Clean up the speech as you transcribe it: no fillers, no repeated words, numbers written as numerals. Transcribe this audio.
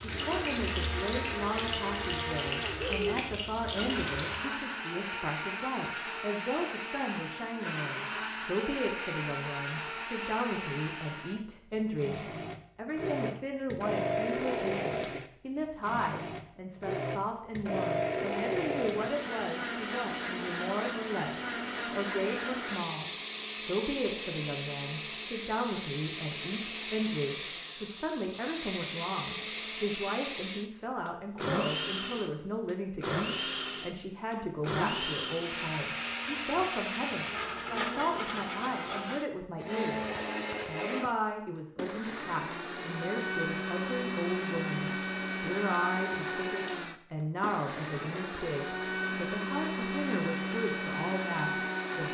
Portland is a great long passageway, and at the far end of it you can see a spark of light, as though the sun were shining there. So be it, said the young one. Sit down with me and eat and drink everything a fiddler wanted you will give. He lived high, and slept soft and warm, and never knew what it was to want either more or less, or great or small. So be it, said the young man. Sit down with me and eat and drink. But suddenly everything went wrong. His wife and he fell out and quarreled until there was no living together, and she had to go back to her old home. You fell from heaven. I saw it with my eyes and heard it with my ears. By and by it was opened to pass, and there stood an ugly old woman, clear-eyed and crooked, and gnarled as a winter twig. But the house within her was good for all that.